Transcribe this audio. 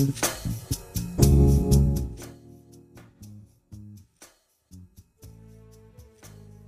(no speech)